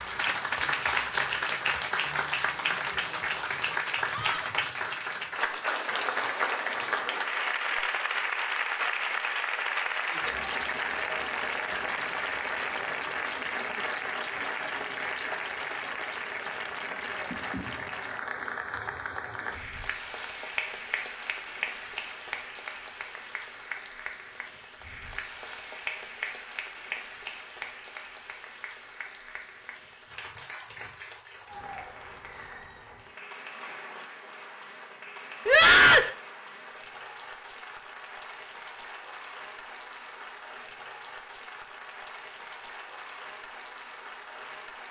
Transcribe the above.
(no speech)